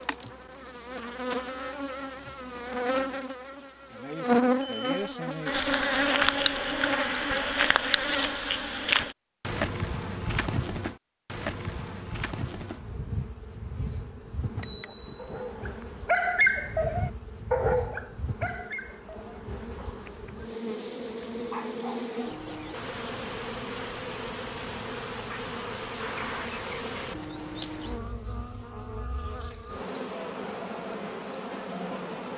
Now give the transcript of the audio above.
Feliz.